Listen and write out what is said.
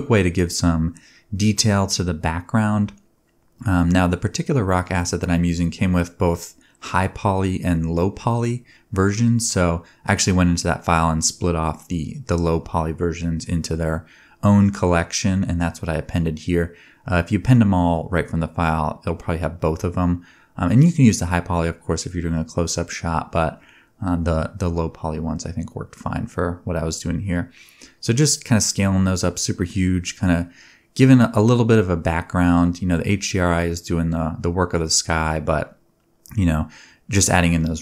way to give some detail to the background. Now, the particular rock asset that I'm using came with both high poly and low poly versions. So I actually went into that file and split off the low poly versions into their own collection, and that's what I appended here. If you append them all right from the file, it'll probably have both of them. And you can use the high poly, of course, if you're doing a close-up shot, but the low poly ones I think worked fine for what I was doing here. So just kind of scaling those up super huge, kind of giving a little bit of a background. You know, the HDRI is doing the work of the sky, but, you know, just adding in those